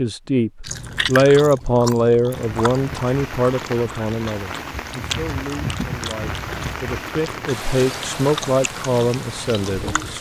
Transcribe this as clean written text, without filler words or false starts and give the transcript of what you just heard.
is deep, layer upon layer of one tiny particle upon another. It's so loose and light that a thick, opaque, smoke-like column ascended at the